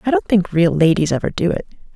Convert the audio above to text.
I don't think real ladies ever do it.